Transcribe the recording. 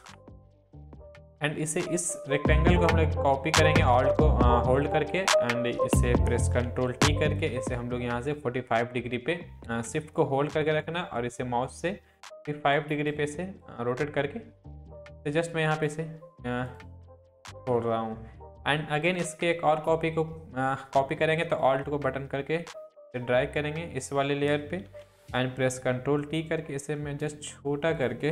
And इसे इस rectangle को हम लोग कॉपी करेंगे ऑल्ट को होल्ड करके, एंड इसे प्रेस कंट्रोल टी करके इसे हम लोग यहाँ से 45 डिग्री पे शिफ्ट को होल्ड करके रखना, और इसे माउस से 5 डिग्री पे से रोटेट करके तो जस्ट मैं यहाँ पे इसे छोड़ रहा हूँ। एंड अगेन इसके एक और कॉपी करेंगे, तो ऑल्ट को बटन करके ड्रैग करेंगे इस वाले लेयर पे, एंड प्रेस कंट्रोल टी करके इसे मैं जस्ट छोटा करके